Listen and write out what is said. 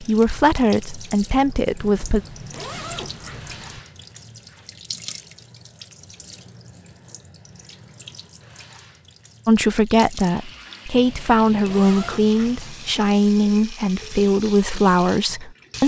You were flattered and tempted with Don't you forget that. Kate found her room cleaned, shining, and filled with flowers.